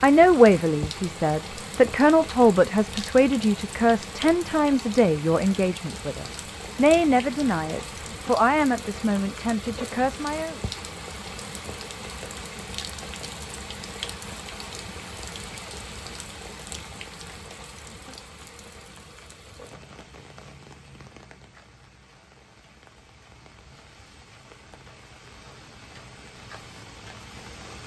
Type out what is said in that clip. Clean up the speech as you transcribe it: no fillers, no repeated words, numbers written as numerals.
"I know, Waverley," he said, "that Colonel Talbot has persuaded you to curse 10 times a day your engagement with us. Nay, never deny it, for I am at this moment tempted to curse my own."